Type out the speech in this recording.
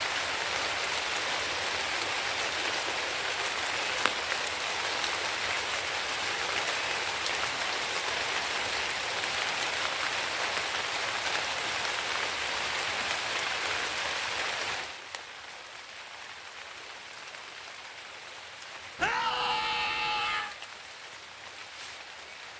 (no speech)